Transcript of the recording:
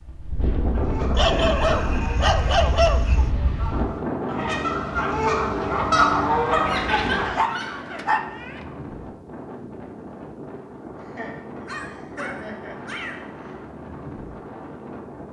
(no speech)